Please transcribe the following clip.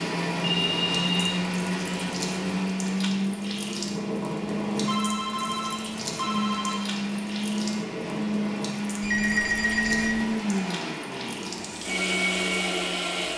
(no speech)